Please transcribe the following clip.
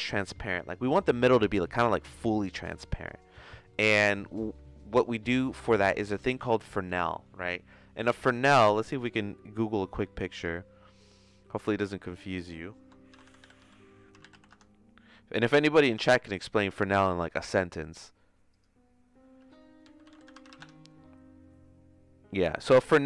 transparent. Like we want the middle to be kind of like fully transparent. And what we do for that is a thing called Fresnel, right? And a Fresnel, let's see if we can Google a quick picture. Hopefully it doesn't confuse you. And if anybody in chat can explain Fresnel in like a sentence. Yeah, so a Fresnel